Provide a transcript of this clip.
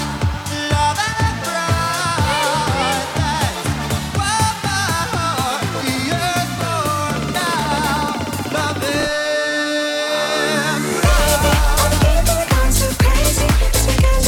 (no speech)